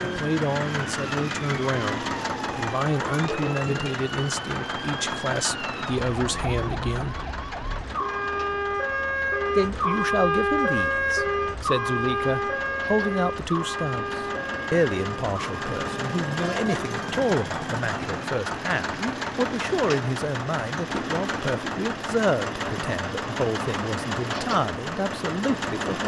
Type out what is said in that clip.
played on and suddenly turned round, and by an unpremeditated instinct, each clasped the other's hand again. "Then you shall give him these," said Zuleika, holding out the 2 stubs. "The impartial person who knew anything at all about the matter at first hand would be sure in his own mind that it was perfectly absurd to pretend that the whole thing wasn't entirely and absolutely for